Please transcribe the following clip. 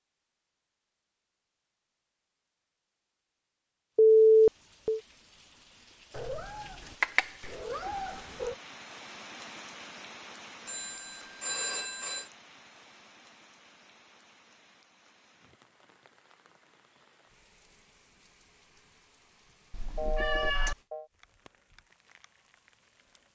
(no speech)